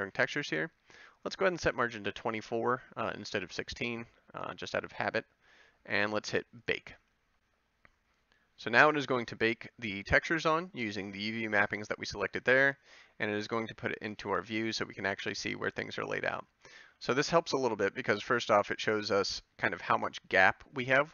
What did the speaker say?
textures here. Let's go ahead and set margin to 24 instead of 16, just out of habit. And let's hit bake. So now it is going to bake the textures on using the UV mappings that we selected there, and it is going to put it into our view so we can actually see where things are laid out. So this helps a little bit because first off, it shows us kind of how much gap we have